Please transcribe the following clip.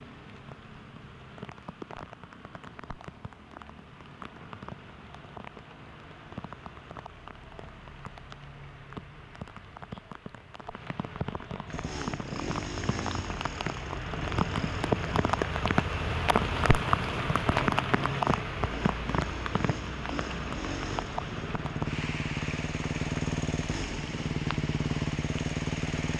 (no speech)